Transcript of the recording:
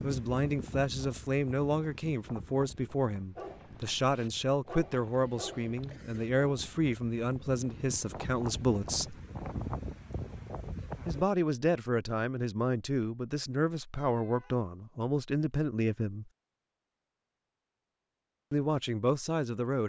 Those blinding flashes of flame no longer came from the forest before him. The shot and shell quit their horrible screaming, and the air was free from the unpleasant hiss of countless bullets. His body was dead for a time, and his mind too, but this nervous power worked on, almost independently of him. Watching both sides of the road